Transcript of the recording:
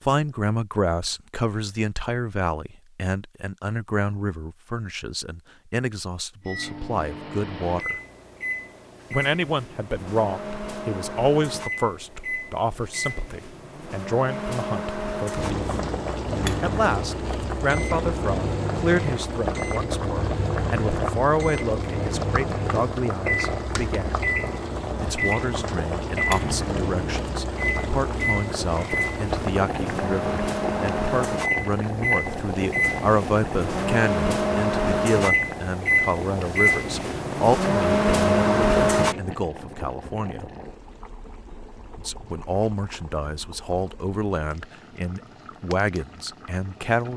Fine grama grass covers the entire valley, and an underground river furnishes an inexhaustible supply of good water. When anyone had been wronged, he was always the first to offer sympathy and join in the hunt for relief. At last, Grandfather Frog cleared his throat once more, and with a faraway look in his great goggly eyes, began. Its waters drain in opposite directions, part flowing south into the Yaqui River, and part running north through the Aravaipa Canyon into the Gila and Colorado rivers, all to meet in the Gulf of California. So when all merchandise was hauled overland in wagons and cattle